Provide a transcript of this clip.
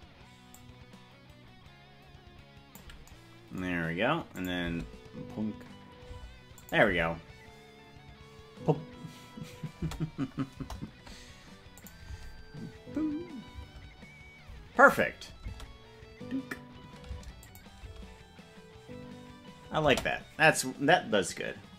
There we go. And then... Punk. There we go. Pop. Perfect. I like that. That does good.